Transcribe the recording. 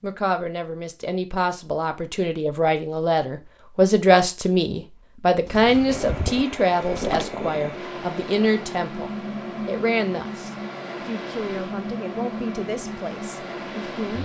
Micawber never missed any possible opportunity of writing a letter) was addressed to me, by the kindness of T. Traddles, Esquire, of the Inner Temple. It ran thus: "If you curio hunting, it won't be to this place. With whom?